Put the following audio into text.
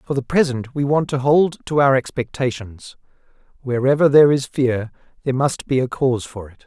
For the present, we want to hold to our expectations. Wherever there is fear, there must be a cause for it.